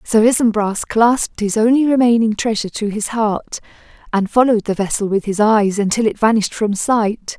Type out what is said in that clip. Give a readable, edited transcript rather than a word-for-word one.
So Isumbras clasped his only remaining treasure to his heart, and followed the vessel with his eyes until it vanished from sight.